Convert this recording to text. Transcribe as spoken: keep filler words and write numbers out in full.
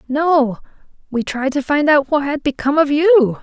No, we tried to find out what had become of you.